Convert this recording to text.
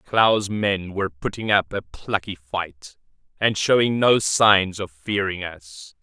Klau's men were putting up a plucky fight and showing no signs of fearing us.